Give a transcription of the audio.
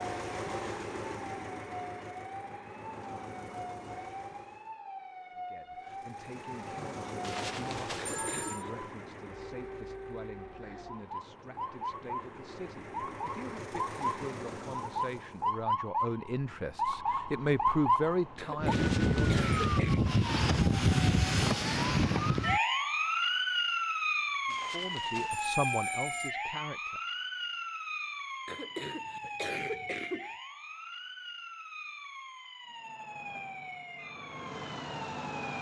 And taking counsel in reference to the safest dwelling place in a distracted state of the city. If you habitually build your conversation around your own interests, it may prove very tiresome. Deformity of someone else's character.